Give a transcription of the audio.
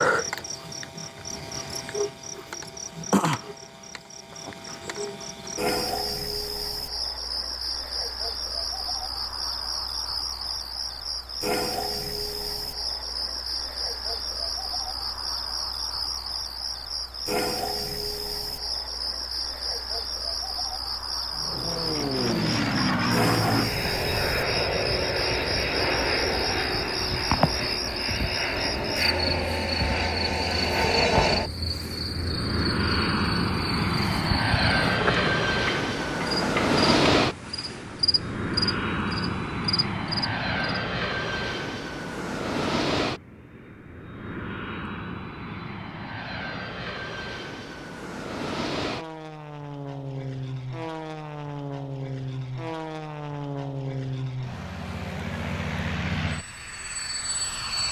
(no speech)